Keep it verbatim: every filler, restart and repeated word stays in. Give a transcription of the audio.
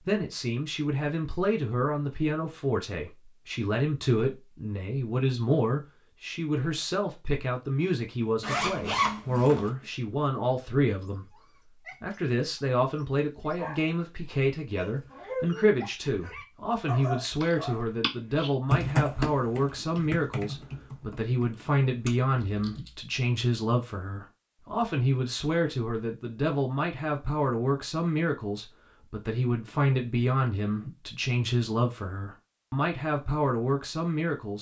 Then it seemed she would have him play to her on the pianoforte. She led him to it; nay, what is more, she would herself pick out the music he was to play. Moreover, she won all three of them. After this they often played a quiet game of piquet together, and cribbage too. Often he would swear to her that the devil might have power to work some miracles, but that he would find it beyond him to change his love for her. Often he would swear to her that the devil might have power to work some miracles, but that he would find it beyond him to change his love for her. Might have power to work some miracles,